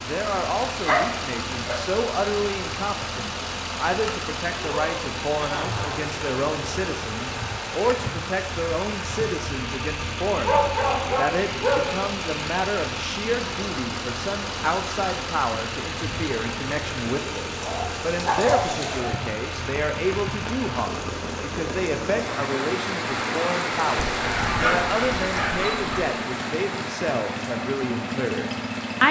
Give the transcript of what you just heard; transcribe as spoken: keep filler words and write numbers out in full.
There are also weak nations so utterly incompetent either to protect the rights of foreigners against their own citizens, or to protect their own citizens against foreigners, that it becomes a matter of sheer duty for some outside power to interfere in connection with them. But in their particular case, they are able to do harm, because they affect our relations with foreign powers, so that other men pay the debt which they themselves have really incurred.